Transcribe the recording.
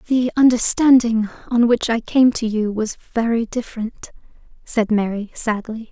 "The understanding on which I came to you was very different," said Mary sadly.